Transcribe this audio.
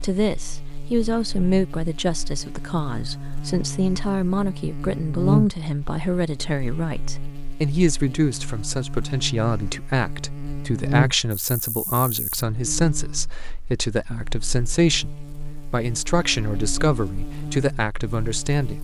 To this, he was also moved by the justice of the cause, since the entire monarchy of Britain belonged to him by hereditary right. And he is reduced from such potentiality to act, to the action of sensible objects on his senses, yet to the act of sensation, by instruction or discovery, to the act of understanding,